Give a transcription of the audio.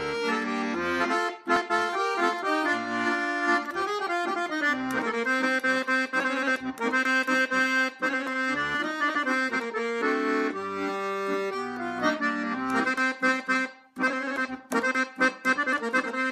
(no speech)